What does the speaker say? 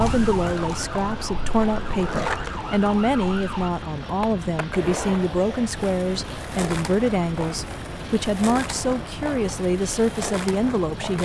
Above and below lay scraps of torn-up paper, and on many, if not on all of them, could be seen the broken squares and inverted angles which had marked so curiously the surface of the envelope she had